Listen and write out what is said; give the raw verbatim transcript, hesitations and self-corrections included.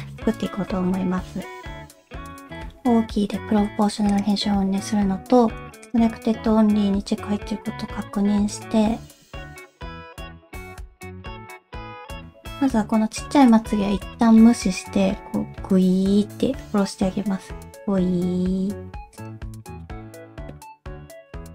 作っていこうと思います。大きいでプロポーショナル編集音にするのと、コネクテッドオンリーに近いということを確認して、まずはこのちっちゃいまつげは一旦無視して、こうグイーって下ろしてあげます。グイー。